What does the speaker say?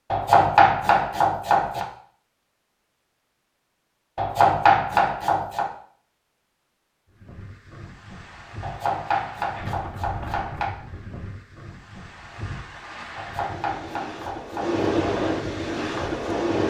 (no speech)